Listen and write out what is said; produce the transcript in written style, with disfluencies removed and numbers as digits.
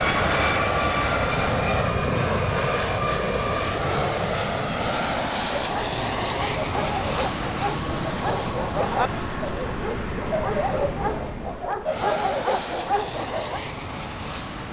(no speech)